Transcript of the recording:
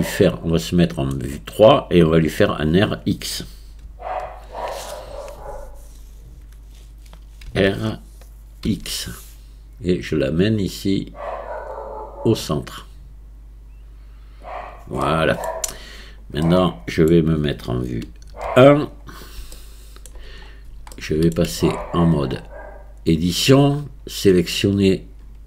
on va se mettre en vue 3 et on va lui faire un RX. RX. Et je l'amène ici au centre. Voilà. Maintenant, je vais me mettre en vue 1. Je vais passer en mode édition, sélectionner